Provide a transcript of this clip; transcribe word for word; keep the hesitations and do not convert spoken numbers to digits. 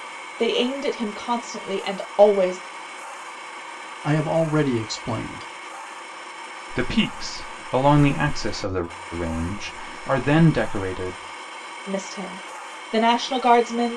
They aimed at him constantly and always. I have already explained. The peaks along the axis of the range are then decorated. Missed him. The National Guardsmen